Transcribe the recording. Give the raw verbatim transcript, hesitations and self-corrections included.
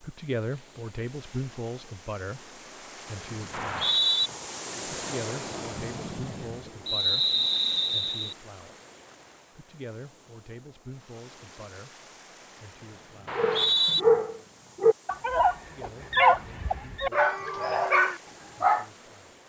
Cook together four tablespoonfuls of butter and two of flour. Cook together four tablespoonfuls of butter and two of flour. Cook together four tablespoonfuls of butter and two of flour. Cook together four tablespoonfuls of butter and two of flour.